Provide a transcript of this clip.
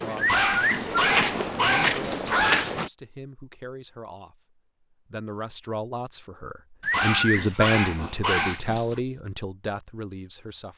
to him who carries her off. Then the rest draw lots for her, and she is abandoned to their brutality until death relieves her suffering.